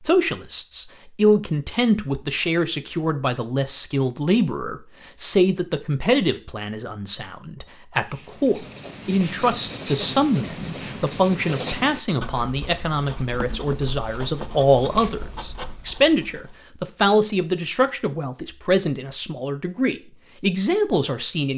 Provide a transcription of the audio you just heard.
Socialists, ill-content with the share secured by the less skilled laborer, say that the competitive plan is unsound. At the core, it entrusts to some men the function of passing upon the economic merits or desires of all others. Expenditure, the fallacy of the destruction of wealth, is present in a smaller degree. Examples are seen in